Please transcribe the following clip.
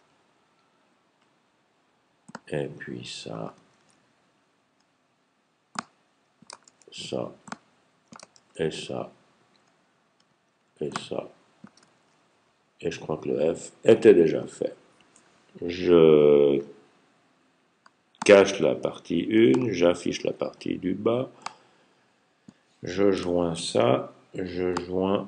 Et puis ça, ça, et ça, et ça. Et je crois que le F était déjà fait. Je cache la partie 1, j'affiche la partie du bas, je joins ça, je joins